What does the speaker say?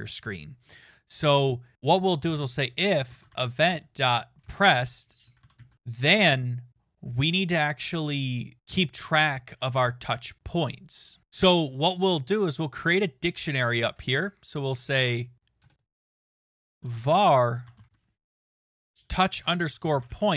screen. So what we'll do is we'll say if event.pressed, then we need to actually keep track of our touch points. So what we'll do is we'll create a dictionary up here. So we'll say var touch_point